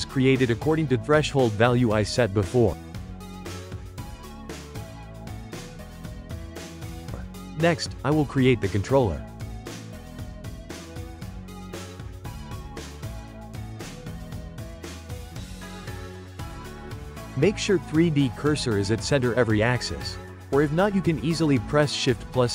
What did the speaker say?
created according to threshold value I set before. Next, I will create the controller. Make sure 3D cursor is at center every axis. Or if not, you can easily press Shift+